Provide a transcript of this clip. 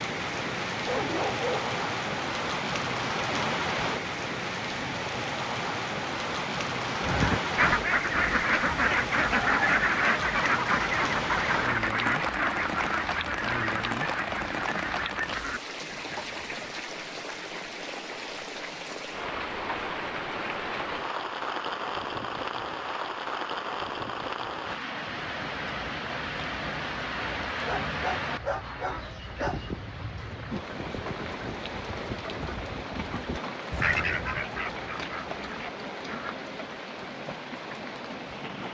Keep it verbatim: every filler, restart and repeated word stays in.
(no speech)